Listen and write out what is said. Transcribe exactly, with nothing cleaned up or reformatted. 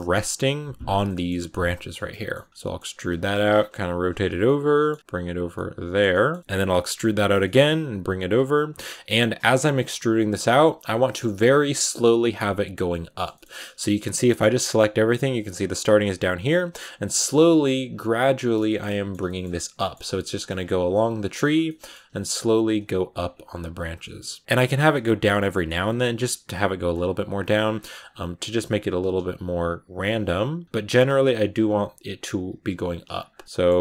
resting on these branches right here. So I'll extrude that out, kind of rotate it over, bring it over there, and then I'll extrude that out again and bring it over. And as I'm extruding this out, I want to very slowly have it going up. So you can see if I just select everything, you can see the starting is down here, and slowly, gradually, I am bringing this up. So it's just going to go along the tree and slowly go up on the branches. And I can have it go down every now and then, just to have it go a little bit more down, um, to just make it a little bit more random. But generally, I do want it to be going up. So